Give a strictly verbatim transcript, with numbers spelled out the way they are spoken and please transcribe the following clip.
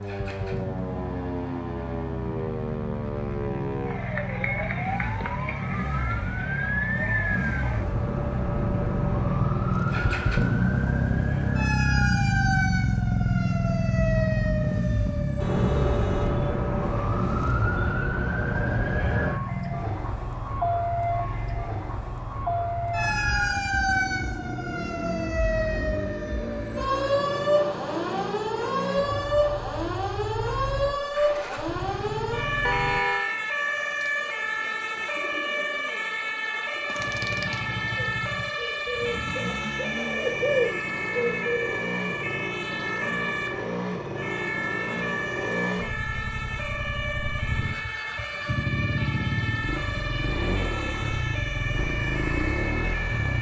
(no speech)